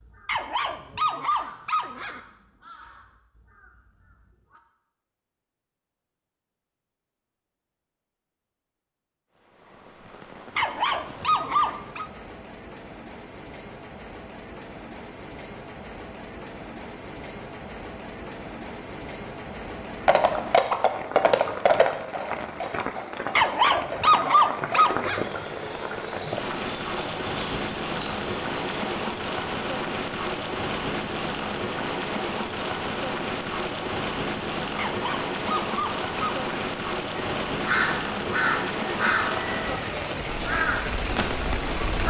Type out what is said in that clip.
(no speech)